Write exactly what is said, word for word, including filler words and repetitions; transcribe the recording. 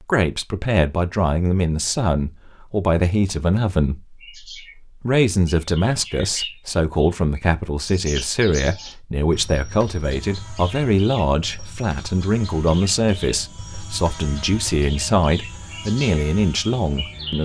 grapes prepared by drying them in the sun or by the heat of an oven. Raisins of Damascus, so called from the capital city of Syria, near which they are cultivated, are very large, flat and wrinkled on the surface, soft and juicy inside, and nearly an inch long.